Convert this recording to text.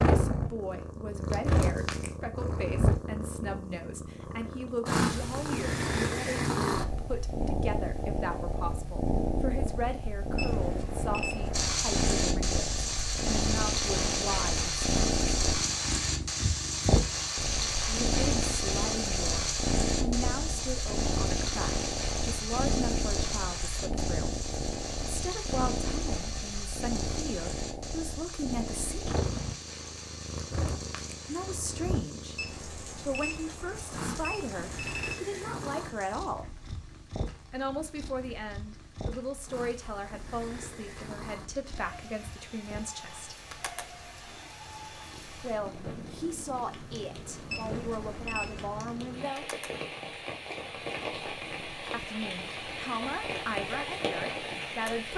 This boy was red-haired, freckled-faced, and snub-nosed, and he looked jollier and better put together, if that were possible, for his red hair curled in saucy, tight little ringlets, and his mouth was wide and smooth. The big sliding door, and now stood open on a crack, just large enough for a child to slip through. Instead of Wild Tom in the sunny field, he was looking at the sea. And that was strange, for when he first spied her, he did not like her at all. And almost before the end, the little storyteller had fallen asleep with her head tipped back against the tree man's chest. Well, he saw it while we were looking out the barn window. Afternoon. Palma, Ivra, and Eric gathered